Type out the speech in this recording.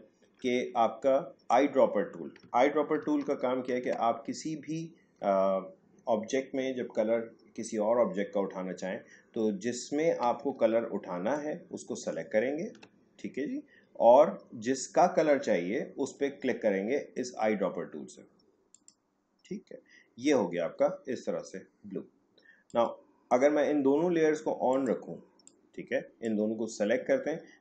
कि आपका eye dropper tool का काम क्या है कि आप किसी भी ऑब्जेक्ट में जब कलर किसी और ऑब्जेक्ट का उठाना चाहें तो जिसमें आपको कलर उठाना है उसको सेलेक्ट करेंगे, ठीक है जी, और जिसका कलर चाहिए उस पर क्लिक करेंगे इस आई ड्रॉपर टूल से, ठीक है। ये हो गया आपका इस तरह से ब्लू। नाउ अगर मैं इन दोनों लेयर्स को ऑन रखूं, ठीक है, इन दोनों को सेलेक्ट करते हैं,